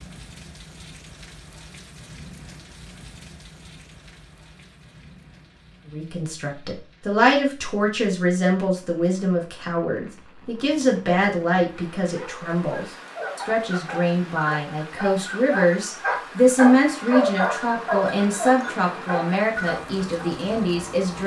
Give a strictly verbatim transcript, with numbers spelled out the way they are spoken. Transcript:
Reconstruct it. The light of torches resembles the wisdom of cowards. It gives a bad light because it trembles. Stretches drained by like coast rivers. This immense region of tropical and subtropical America east of the Andes is